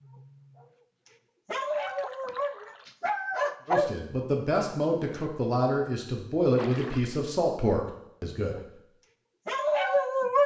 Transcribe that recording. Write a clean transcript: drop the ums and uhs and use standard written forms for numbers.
Roasted, but the best mode to cook the latter is to boil it with a piece of salt pork. Is good.